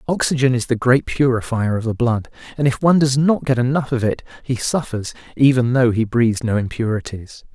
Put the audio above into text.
Oxygen is the great purifier of the blood, and if one does not get enough of it, he suffers, even though he breathes no impurities.